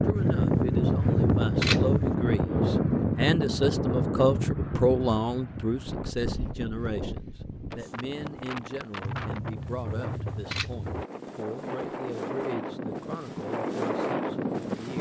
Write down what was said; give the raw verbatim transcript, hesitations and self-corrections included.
True enough, it is only by slow degrees, and a system of culture prolonged through successive generations, that men in general can be brought up to this point, or greatly abridge the chronicle of their subsequent years.